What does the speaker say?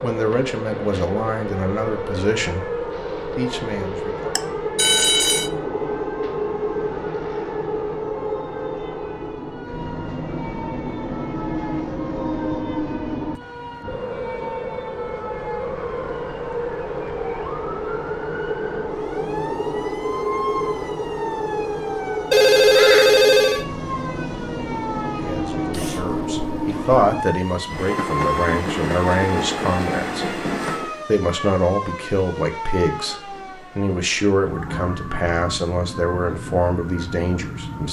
When the regiment was aligned in another position, each man's report. He thought that he must break from the ranks and harangue his comrades. They must not all be killed like pigs, and he was sure it would come to pass unless they were informed of these dangers.